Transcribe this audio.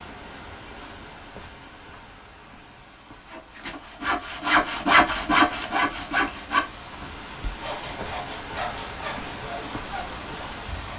(no speech)